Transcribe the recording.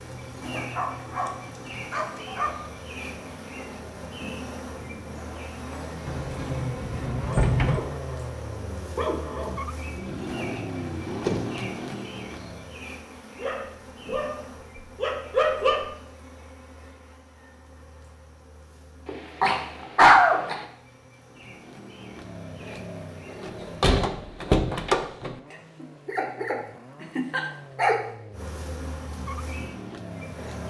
(no speech)